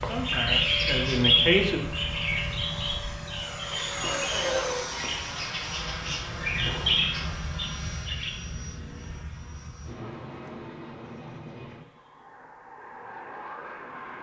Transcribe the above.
Sometimes, as in the case of